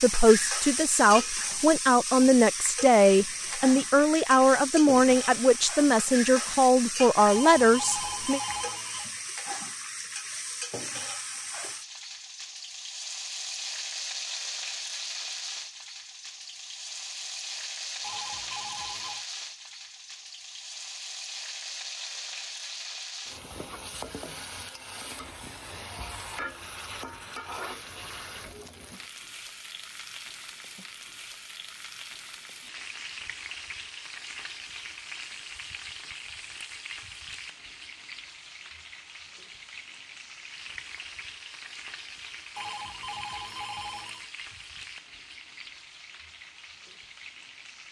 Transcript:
The post to the south went out on the next day, and the early hour of the morning at which the messenger called for our letters